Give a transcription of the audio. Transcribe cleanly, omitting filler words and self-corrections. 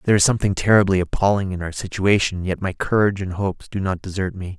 There is something terribly appalling in our situation, yet my courage and hopes do not desert me.